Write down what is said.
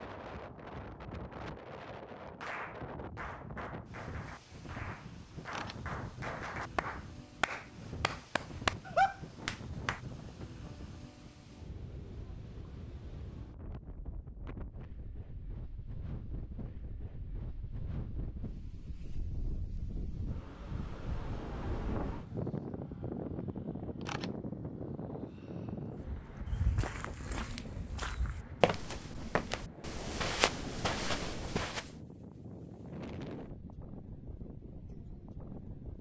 (no speech)